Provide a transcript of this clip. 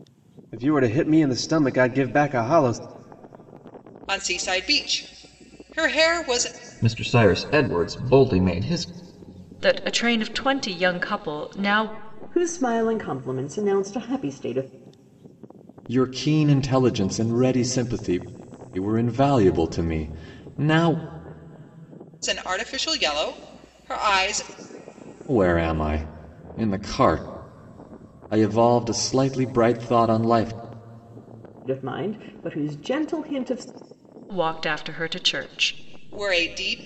If you were to hit me in the stomach, I'd give back a hollow... On Seaside Beach. Her hair was... Mr. Cyrus Edwards boldly made his... That a train of 20 young couple now... Whose smiling compliments announced a happy state of... Your keen intelligence and ready sympathy were invaluable to me. Now... It's an artificial yellow. Her eyes... Where am I? In the cart. I evolved a slightly bright thought on life. Of mind, but whose gentle hint of... Walked after her to church. Were a deep